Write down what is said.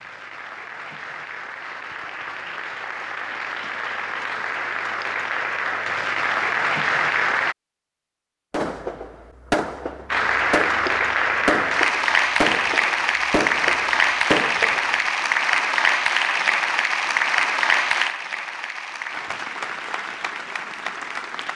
(no speech)